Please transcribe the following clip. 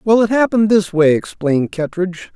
"Well, it happened this way," explained Kettridge.